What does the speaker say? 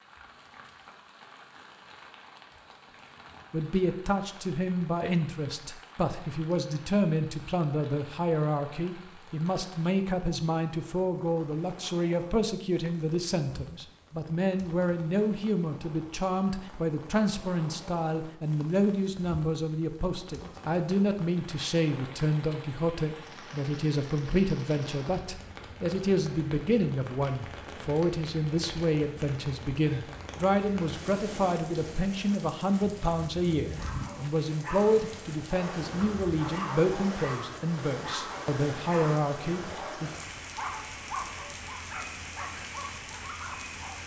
would be attached to him by interest, but if he was determined to plunder the hierarchy he must make up his mind to forego the luxury of persecuting the dissenters. But men were in no humour to be charmed by the transparent style and melodious numbers of the apostille. "I do not mean to say," returned Don Quixote, "that it is a complete adventure, but that it is the beginning of one, for it is in this way adventures begin." Dryden was gratified with a pension of £100 a year, and was employed to defend his new religion both in prose and verse. The hierarchy